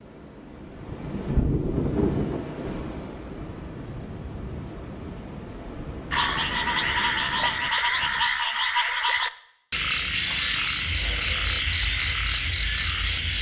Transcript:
(no speech)